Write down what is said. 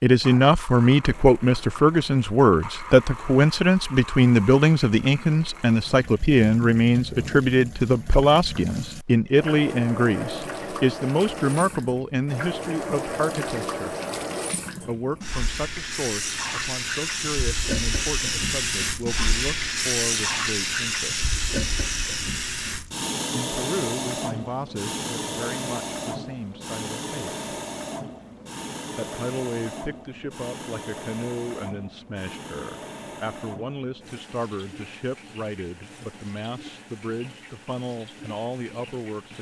It is enough for me to quote Mr. Ferguson's words that the coincidence between the buildings of the Incans and the Cyclopean remains attributed to the Pelasgians in Italy and Greece is the most remarkable in the history of architecture. A work from such a source upon so curious and important a subject will be looked for with great interest. In Peru, we find vases with very much the same style of shape. That tidal wave picked the ship up like a canoe and then smashed her. After one list to starboard, the ship righted, but the masts, the bridge, the funnel, and all the upper works